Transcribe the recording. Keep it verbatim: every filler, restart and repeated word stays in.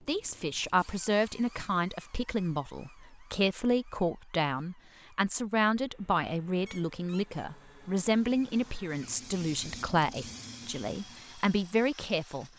These fish are preserved in a kind of pickling bottle, carefully corked down, and surrounded by a red-looking liquor, resembling in appearance diluted clay, and be very careful